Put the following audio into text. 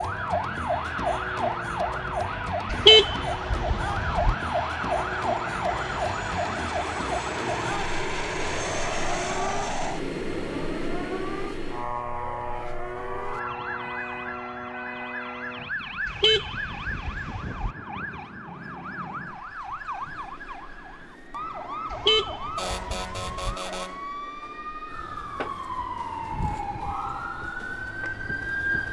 (no speech)